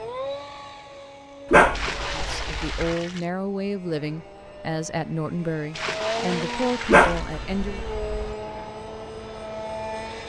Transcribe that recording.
Of the old, narrow way of living, as at Norton Bury, and the poor people at Endor.